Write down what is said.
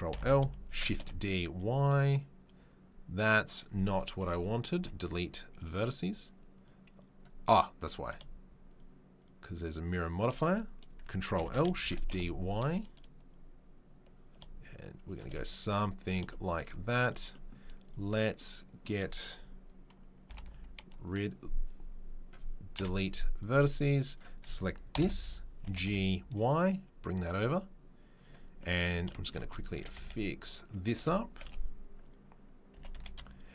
Control L, Shift D, Y. That's not what I wanted. Delete vertices. Ah, that's why. Because there's a mirror modifier. Control L, Shift D, Y. And we're going to go something like that. Let's get rid, delete vertices. Select this, G, Y, bring that over. And I'm just going to quickly fix this up.